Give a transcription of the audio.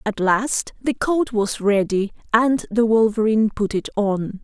At last the coat was ready, and the Wolverine put it on.